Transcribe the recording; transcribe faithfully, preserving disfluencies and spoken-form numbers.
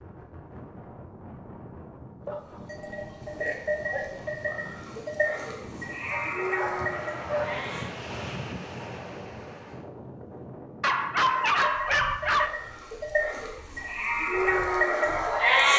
(no speech)